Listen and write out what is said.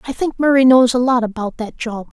I think Murray knows a lot about that job.